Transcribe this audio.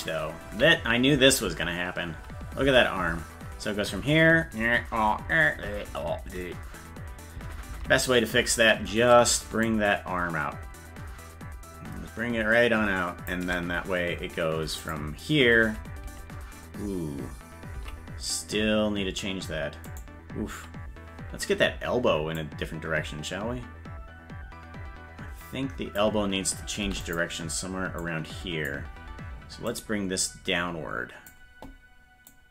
though. I knew this was gonna happen. Look at that arm. So it goes from here. Best way to fix that, just bring that arm out. Just bring it right on out, and then that way it goes from here. Ooh. Still need to change that. Oof. Let's get that elbow in a different direction, shall we? I think the elbow needs to change direction somewhere around here. So let's bring this downward.